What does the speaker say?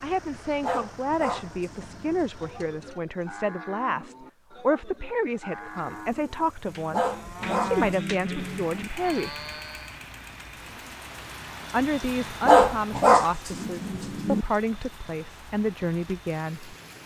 I have been saying how glad I should be if the Skinners were here this winter instead of last, or if the Perrys had come, as I talked of once. She might have danced with George Perry. Under these unpromising auspices, the parting took place, and the journey began.